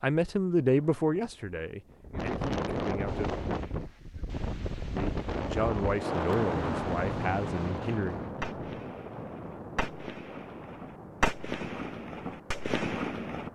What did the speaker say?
I met him the day before yesterday, and he coming out to meet John Weiss Noel, his wife, Has, and Henry.